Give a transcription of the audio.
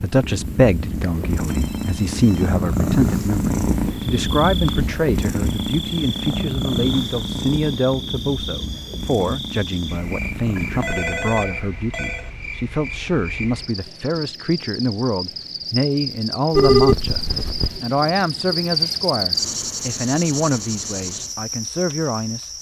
The Duchess begged Don Quixote, as he seemed to have a retentive memory, to describe and portray to her the beauty and features of the Lady Dulcinea del Toboso, for, judging by what fame trumpeted abroad of her beauty, she felt sure she must be the fairest creature in the world, nay, in all La Mancha. "And I am serving as a squire. If in any one of these ways I can serve your highness,